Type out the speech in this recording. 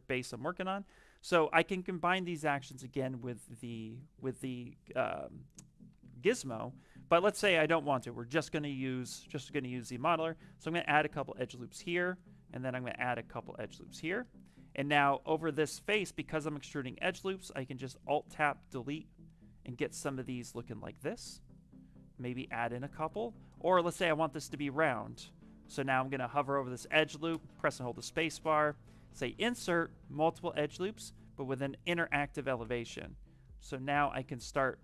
base I'm working on. So I can combine these actions again with the gizmo, but let's say I don't want to. We're just going to use the modeler. So I'm going to add a couple edge loops here, and then I'm going to add a couple edge loops here. And now over this face, because I'm extruding edge loops, I can just Alt-Tap, delete, and get some of these looking like this. Maybe add in a couple. Or let's say I want this to be round. So now I'm going to hover over this edge loop, press and hold the space bar, say insert multiple edge loops, but with an interactive elevation. So now I can start